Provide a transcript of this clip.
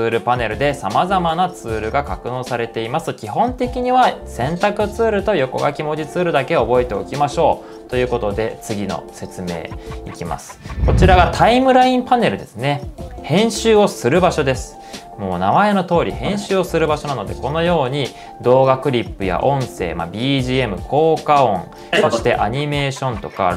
ツールパネルで様々なツールが格納されています。基本的には選択ツールと横書き文字ツールだけ覚えておきましょう。ということで次の説明いきます。こちらがタイムラインパネルですね。編集をする場所です。もう名前の通り編集をする場所なので、このように動画クリップや音声、BGM、効果音、そしてアニメーションとか